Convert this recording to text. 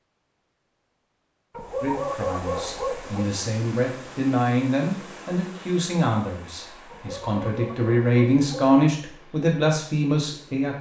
With crimes, in the same breath denying them and accusing others, his contradictory ravings garnished with the blasphemous